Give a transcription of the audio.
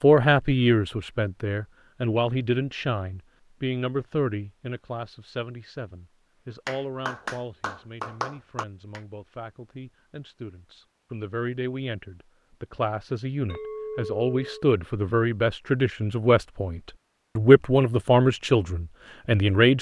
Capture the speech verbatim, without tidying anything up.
Four happy years were spent there, and while he didn't shine, being number thirty in a class of seventy-seven, his all-around qualities made him many friends among both faculty and students. From the very day we entered, the class as a unit has always stood for the very best traditions of West Point. He whipped one of the farmer's children, and the enraged